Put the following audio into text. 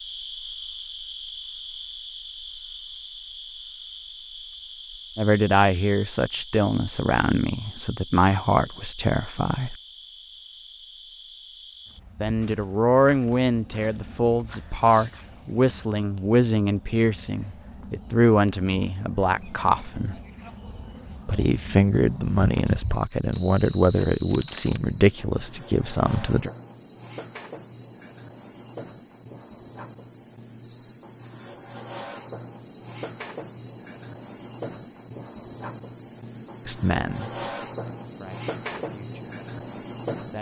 Never did I hear such stillness around me, so that my heart was terrified. Then did a roaring wind tear the folds apart, whistling, whizzing, and piercing. It threw unto me a black coffin. But he fingered the money in his pocket and wondered whether it would seem ridiculous to give some to the driver. Men.